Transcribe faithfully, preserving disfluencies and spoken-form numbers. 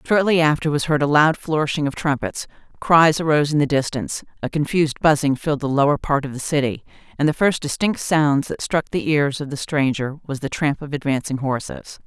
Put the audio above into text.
Shortly after was heard a loud flourishing of trumpets. Cries arose in the distance. A confused buzzing filled the lower part of the city, and the first distinct sounds that struck the ears of the stranger was the tramp of advancing horses.